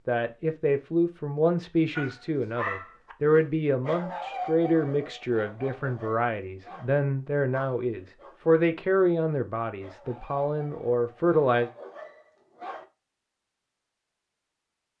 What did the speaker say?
that if they flew from one species to another, there would be a much greater mixture of different varieties than there now is, for they carry on their bodies the pollen or fertilizer